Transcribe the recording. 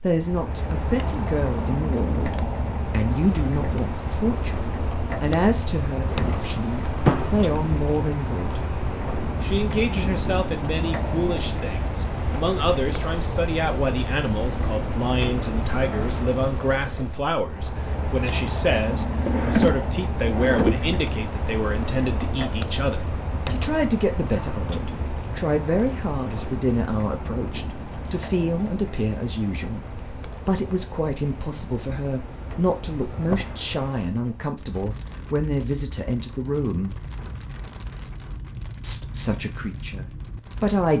There's not a better girl in the world, and you do not want for fortune. And as to her connections, they are more than good. She engages herself in many foolish things, among others trying to study out why the animals called lions and tigers live on grass and flowers, when, as she says, the sort of teeth they wear would indicate that they were intended to eat each other. He tried to get the better of it, tried very hard as the dinner hour approached, to feel and appear as usual. But it was quite impossible for her not to look most shy and uncomfortable when their visitor entered the room. Such a creature. But I